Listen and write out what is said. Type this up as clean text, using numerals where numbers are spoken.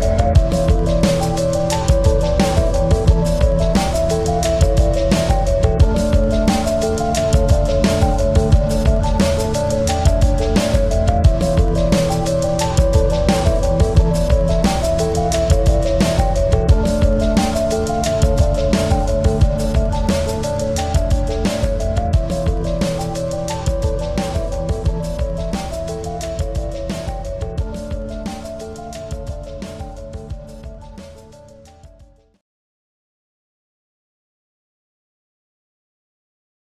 (no speech)